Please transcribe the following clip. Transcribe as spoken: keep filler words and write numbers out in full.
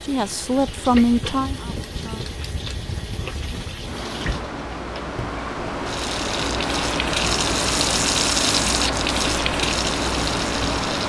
She has slipped from the time.